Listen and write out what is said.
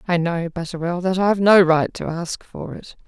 I know better well that I've no right to ask for it.